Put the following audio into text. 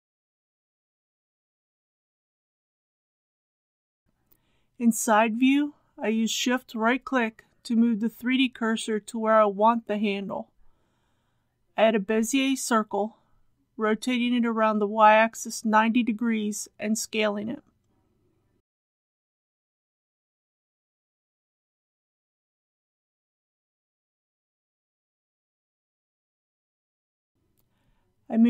In side view, I use Shift right-click to move the 3D cursor to where I want the handle. I add a Bezier circle, rotating it around the y-axis 90 degrees and scaling it. I move